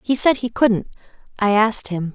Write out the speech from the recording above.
He said he couldn't. I asked him,